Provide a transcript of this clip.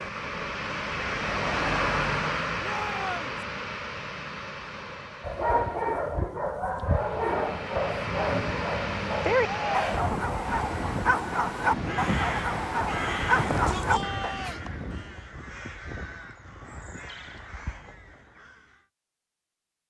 (no speech)